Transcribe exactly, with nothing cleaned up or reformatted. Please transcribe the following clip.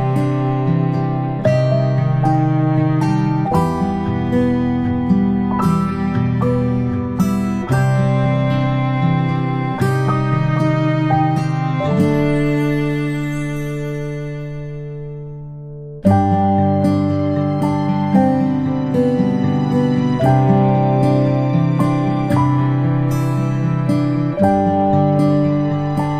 (no speech)